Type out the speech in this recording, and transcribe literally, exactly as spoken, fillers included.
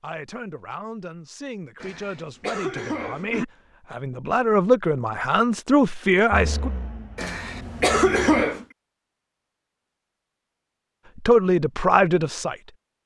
I turned around, and seeing the creature just ready to devour me, having the bladder of liquor in my hands, through fear I squ- totally deprived it of sight.